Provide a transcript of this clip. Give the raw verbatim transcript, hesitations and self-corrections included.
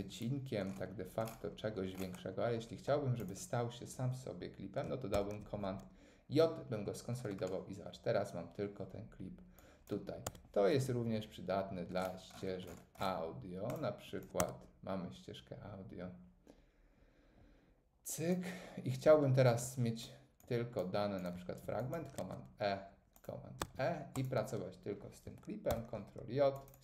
wycinkiem tak de facto czegoś większego, ale jeśli chciałbym, żeby stał się sam sobie klipem, no to dałbym Command J, bym go skonsolidował i zobacz, teraz mam tylko ten klip tutaj. To jest również przydatne dla ścieżek audio, na przykład mamy ścieżkę audio, cyk, i chciałbym teraz mieć tylko dane, na przykład fragment, Command E, Command E i pracować tylko z tym klipem, Ctrl J,